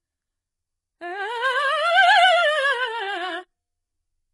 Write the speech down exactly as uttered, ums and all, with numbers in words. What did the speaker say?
(no speech)